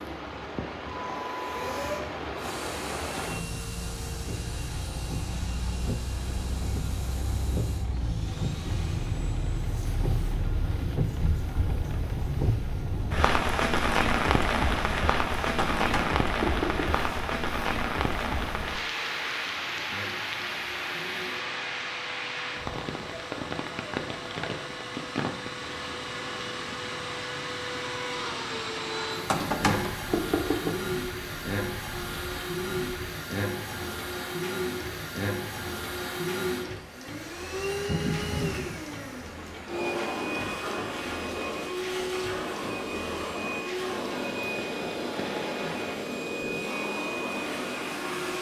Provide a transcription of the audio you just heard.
(no speech)